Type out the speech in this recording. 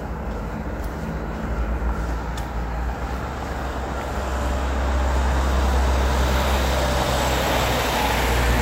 (no speech)